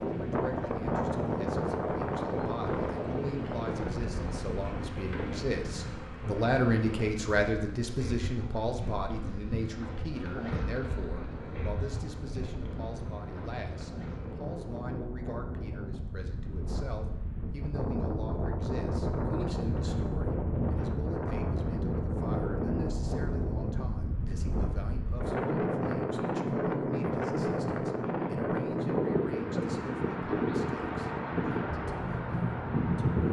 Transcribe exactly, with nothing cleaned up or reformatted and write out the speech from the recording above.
directly interested in the essence of being to the body that only implies existence so long as being exists. The latter indicates rather the disposition of Paul's body than the nature of Peter, and therefore, while this disposition of Paul's body lasts, Paul's mind will regard Peter as present to itself, even though he no longer exists. Koenigssend's story, and his bullet vein was bent over the fire an unnecessarily long time, as he blew valiant puffs of the flames which no longer needed his assistance, and arranged and rearranged the skillfully polished sticks.